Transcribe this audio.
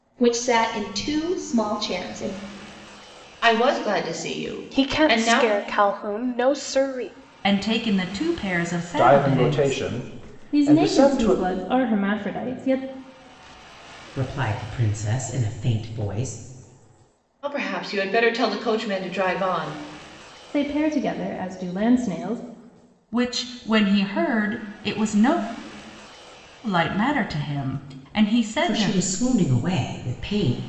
which sat in 2 small chairs. I was glad to see you. He can't scare Calhoun, no sirree. And taken the 2 pairs of saddlebags. Dive in rotation. These naked sea-bloods are hermaphrodites, yet... replied the princess in a faint voice. Well, perhaps you had better tell the coachman to drive on. They pair together, as do land snails. Which, when he heard, it was no light matter to him, and he said... For she was swooning away with pain.